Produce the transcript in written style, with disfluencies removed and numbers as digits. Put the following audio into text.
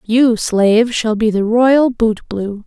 You, slave, shall be the royal boot blue.